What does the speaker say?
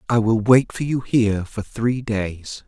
I will wait for you here for 3 days.